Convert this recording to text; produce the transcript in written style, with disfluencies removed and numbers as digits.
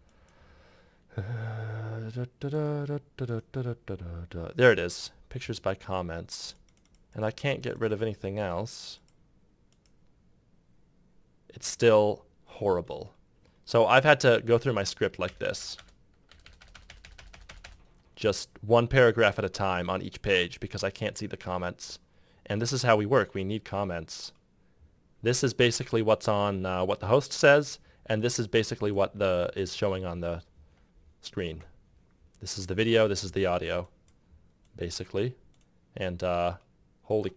There it is. Pictures by comments. And I can't get rid of anything else. It's still horrible. So I've had to go through my script like this. Just one paragraph at a time on each page because I can't see the comments. And this is how we work. We need comments. This is basically what's on what the host says, and this is basically what is showing on the screen. This is the video, this is the audio, basically. And holy